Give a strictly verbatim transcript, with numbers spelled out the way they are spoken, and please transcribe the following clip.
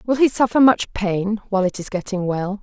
Will he suffer much pain while it is getting well?